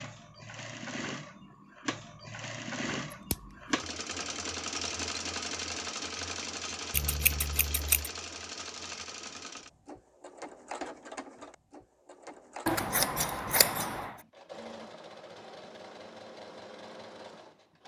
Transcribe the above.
(no speech)